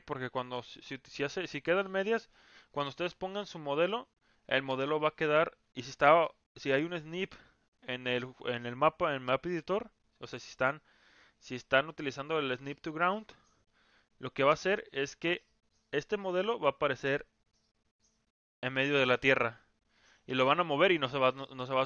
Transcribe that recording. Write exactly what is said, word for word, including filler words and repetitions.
porque cuando si, si, hace, si quedan medias, cuando ustedes pongan su modelo, el modelo va a quedar, y si está, si hay un snip en el, en el mapa, en el map editor, o sea, si están, si están utilizando el snip to ground, lo que va a hacer es que este modelo va a aparecer en medio de la tierra y lo van a mover y no se va, no, no se va a